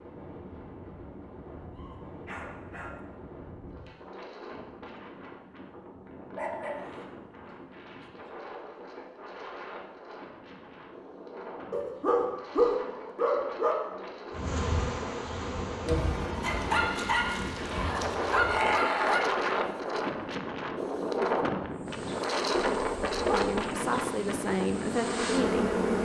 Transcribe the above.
Precisely the same as at the beginning.